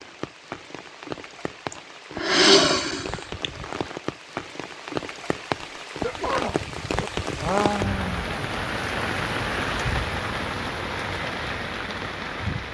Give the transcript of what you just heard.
(no speech)